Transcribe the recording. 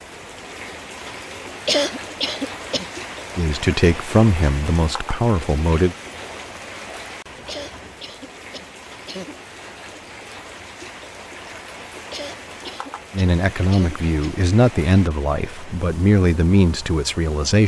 is to take from him the most powerful motive. In an economic view, is not the end of life, but merely the means to its realization.